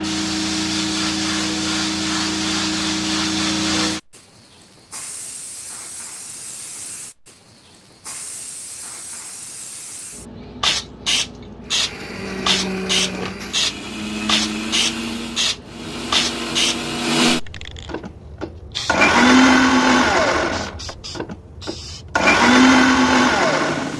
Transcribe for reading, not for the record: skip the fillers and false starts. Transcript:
(no speech)